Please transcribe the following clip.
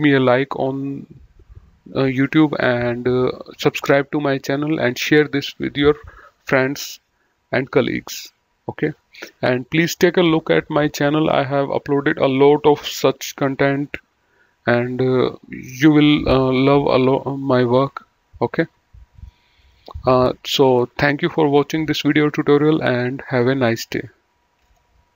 me a like on YouTube and subscribe to my channel and share this with your friends and colleagues. Okay, and please take a look at my channel. I have uploaded a lot of such content and you will love a lot my work. Okay, so thank you for watching this video tutorial and have a nice day.